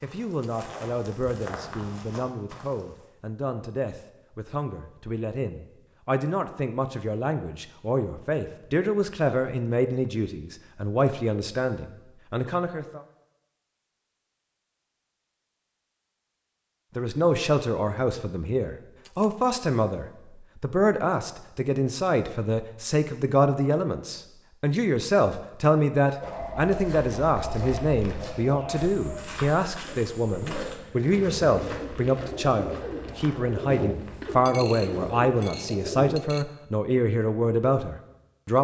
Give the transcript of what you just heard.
If you will not allow the bird that is being benumbed with cold, and done to death with hunger, to be let in, I do not think much of your language or your faith." Deirdre was clever in maidenly duties and wifely understanding, and Connachar thought, "There is no shelter or house for them here." "O foster mother, the bird asked to get inside for the sake of the god of the elements, and you yourself tell me that anything that is asked in his name we ought to do. He asked this woman, will you yourself bring up the child, to keep her in hiding far away, where I will not see a sight of her, nor ear hear a word about her?